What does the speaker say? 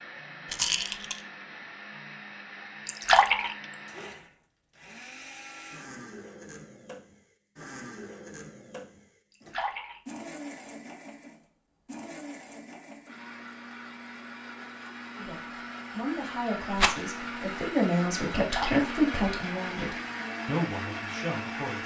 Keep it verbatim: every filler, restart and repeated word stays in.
Among the higher classes, the fingernails were kept carefully cut and rounded. No one would be shown according